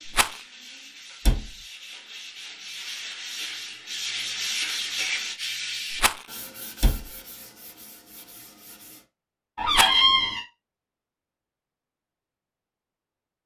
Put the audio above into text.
(no speech)